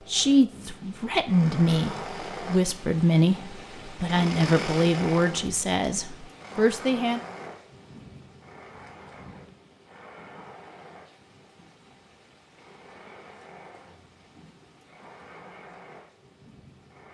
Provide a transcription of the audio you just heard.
"She threatened me," whispered Minnie, "but I never believe a word she says." First they had...